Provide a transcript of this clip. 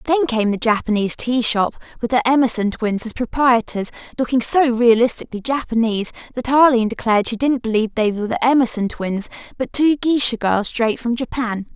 Then came the Japanese tea shop, with the Emerson twins as proprietors, looking so realistically Japanese that Arlene declared she didn't believe they were the Emerson twins, but two geisha girls straight from Japan.